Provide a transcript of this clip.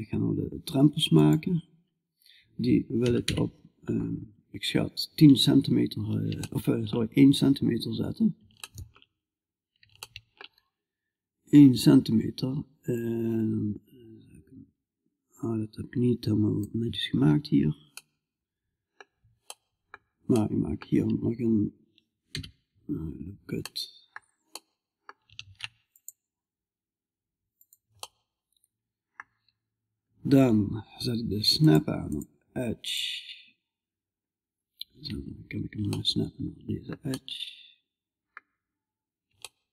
Ik ga nu de drempels maken. Die wil ik op, ik schat 10 centimeter, 1 centimeter zetten. 1 centimeter. Dat heb ik niet helemaal netjes gemaakt hier. Maar ik maak hier nog een kut. Dan zet ik de snap aan op edge. Zo, dan kan ik hem snappen naar deze edge.